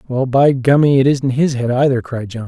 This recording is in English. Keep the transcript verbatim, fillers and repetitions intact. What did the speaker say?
Well, by gummy, it isn't his head either, cried John.